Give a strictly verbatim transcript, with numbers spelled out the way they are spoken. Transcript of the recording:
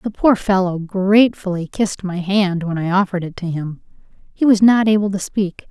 The poor fellow gratefully kissed my hand when I offered it to him. He was not able to speak,